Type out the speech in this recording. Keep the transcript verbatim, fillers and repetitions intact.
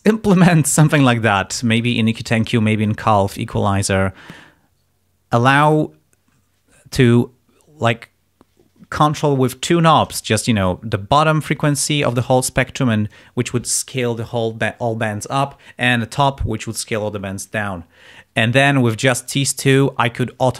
implement something like that, maybe in IkitenQ, maybe in Calf Equalizer. Allow to like control with two knobs, just, you know, the bottom frequency of the whole spectrum, and which would scale the whole ba all bands up, and the top, which would scale all the bands down. And then with just these two, I could automate